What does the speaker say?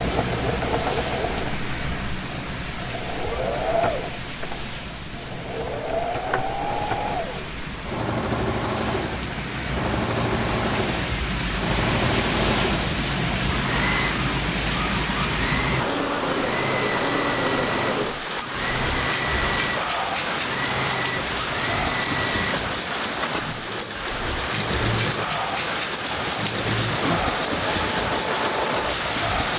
(no speech)